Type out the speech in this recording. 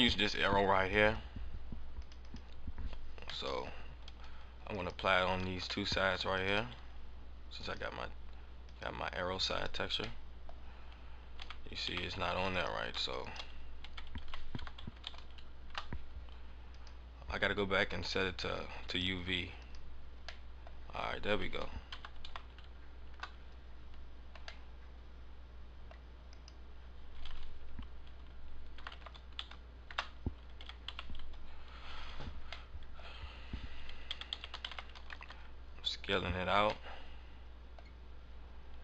use this arrow right here. So I'm gonna apply it on these two sides right here, since I got my arrow side texture. You see it's not on there right, so I gotta go back and set it to UV. Alright, there we go. Scaling it out.